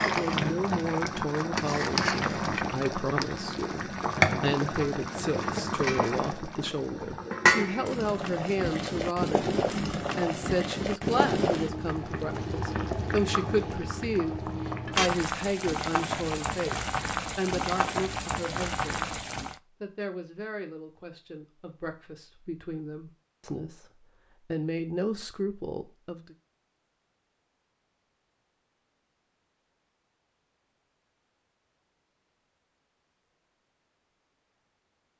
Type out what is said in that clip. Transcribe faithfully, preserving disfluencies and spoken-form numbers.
There's no more touring colleges, I promise you." Anne faded silks trailing off at the shoulder. She held out her hand to Robin, and said she was glad he was come to breakfast, though she could perceive, by his haggard unshorn face, and the dark looks of her husband, that there was very little question of breakfast between them, and made no scruple of